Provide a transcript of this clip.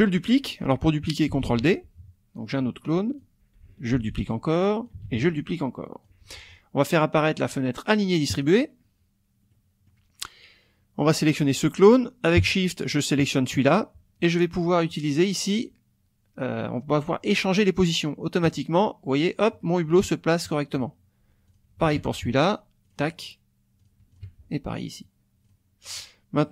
Je le duplique. Alors pour dupliquer, CTRL-D. Donc j'ai un autre clone. Je le duplique encore. Et je le duplique encore. On va faire apparaître la fenêtre aligner distribuer. On va sélectionner ce clone. Avec Shift, je sélectionne celui-là. Et je vais pouvoir utiliser ici, on va pouvoir échanger les positions automatiquement. Vous voyez, hop, mon hublot se place correctement. Pareil pour celui-là. Tac. Et pareil ici.